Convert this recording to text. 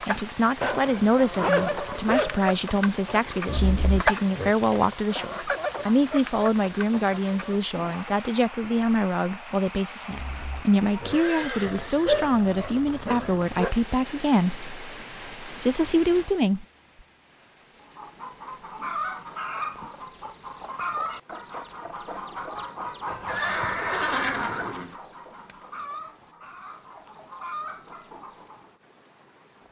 and took not the slightest notice of me. To my surprise, she told Mrs. Saxby that she intended taking a farewell walk to the shore. I meekly followed my grim guardians to the shore and sat dejectedly on my rug while they paced the sand. And yet my curiosity was so strong that a few minutes afterward I peeped back again, just to see what he was doing.